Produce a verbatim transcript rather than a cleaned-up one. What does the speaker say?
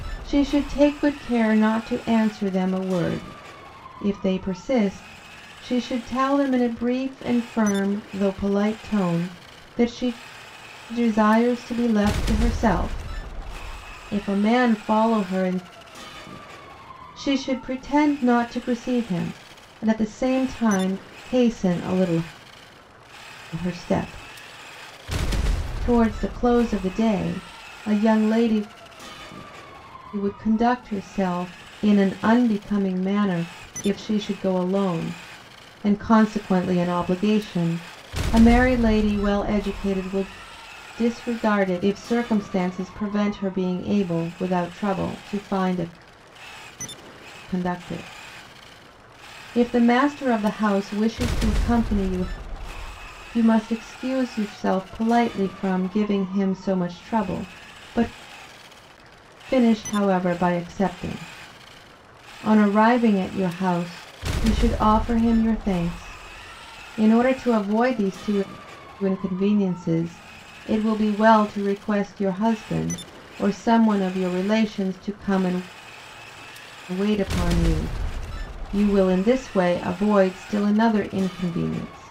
She should take good care not to answer them a word. If they persist, she should tell them in a brief and firm, though polite tone, that she desires to be left to herself. If a man follow her, and she should pretend not to perceive him, and at the same time hasten a little her step. Towards the close of the day, a young lady who would conduct herself in an unbecoming manner if she should go alone, and consequently an obligation. A married lady, well educated, will disregard it if circumstances prevent her being able, without trouble, to find a conductor. If the master of the house wishes to accompany you, you must excuse yourself politely from giving him so much trouble, but finish, however, by accepting. On arriving at your house, you should offer him your thanks. In order to avoid these two inconveniences, it will be well to request your husband or someone of your relations to come and wait upon you. You will in this way avoid still another inconvenience.